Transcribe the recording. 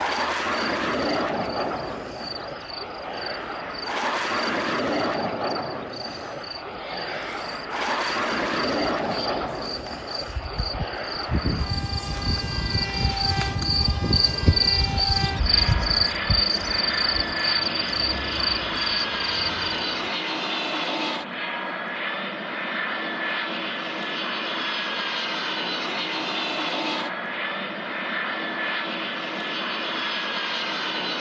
(no speech)